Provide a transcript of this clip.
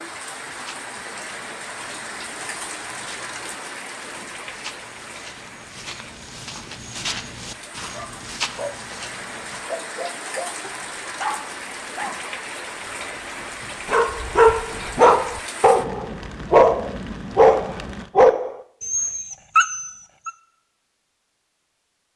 (no speech)